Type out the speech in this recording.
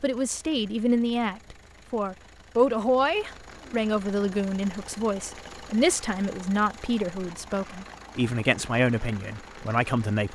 but it was stayed even in the act, for "Boat ahoy!" rang over the lagoon in Hook's voice, and this time it was not Peter who had spoken. Even against my own opinion, when I come to Naples,